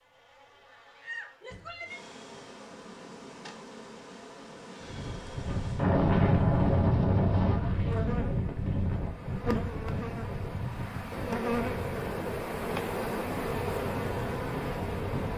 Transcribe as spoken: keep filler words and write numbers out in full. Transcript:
(no speech)